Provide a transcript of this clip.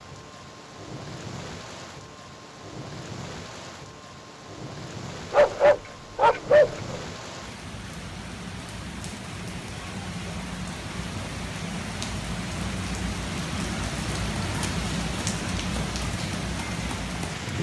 (no speech)